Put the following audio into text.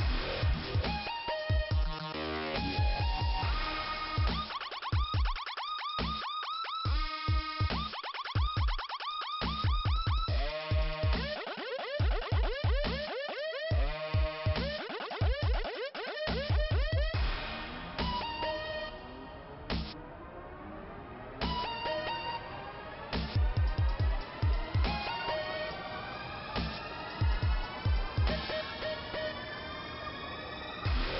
(no speech)